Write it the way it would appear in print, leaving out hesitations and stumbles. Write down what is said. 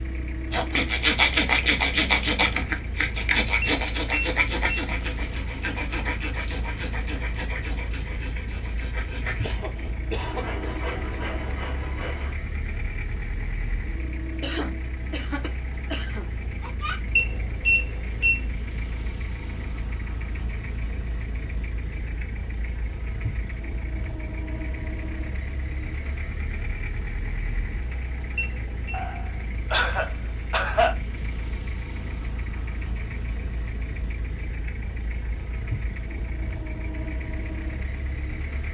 (no speech)